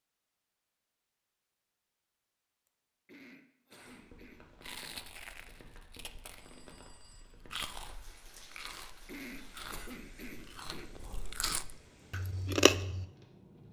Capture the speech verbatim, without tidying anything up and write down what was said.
(no speech)